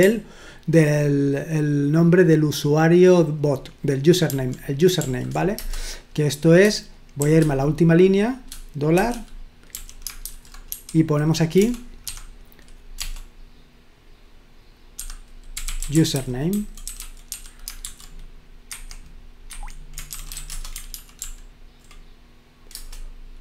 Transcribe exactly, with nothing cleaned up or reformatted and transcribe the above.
del el nombre del usuario bot, del username, el username, ¿vale? Que esto es, voy a irme a la última línea, dólar, y ponemos aquí username.